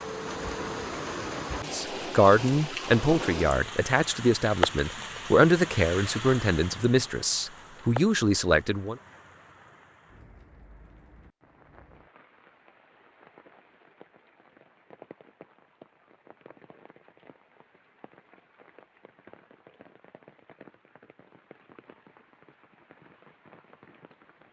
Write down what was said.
garden, and poultry yard attached to the establishment were under the care and superintendence of the mistress, who usually selected one